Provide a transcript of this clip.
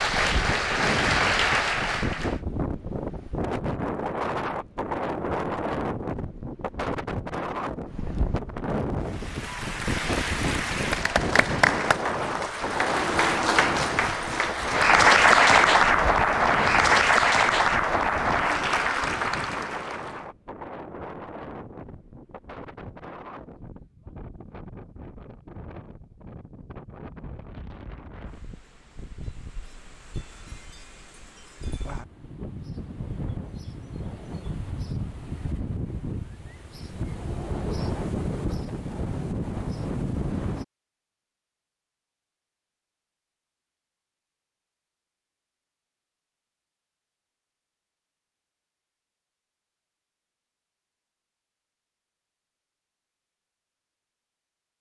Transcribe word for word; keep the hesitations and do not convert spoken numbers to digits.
(no speech)